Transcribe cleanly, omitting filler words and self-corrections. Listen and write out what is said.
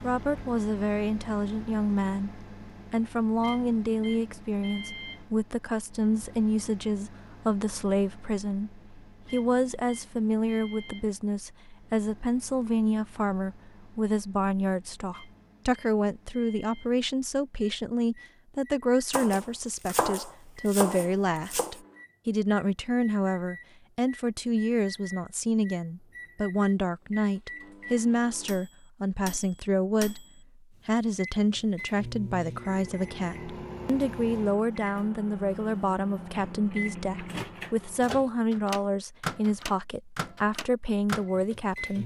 Robert was a very intelligent young man, and from long and daily experience with the customs and usages of the slave prison, he was as familiar with the business as a Pennsylvania farmer with his barnyard stock. Tucker went through the operation so patiently that the grocer never suspected till the very last. He did not return, however, and for 2 years was not seen again. But one dark night, his master, on passing through a wood, had his attention attracted by the cries of a cat. 1 degree lower down than the regular bottom of Captain B's deck, with several $100s in his pocket. After paying the worthy captain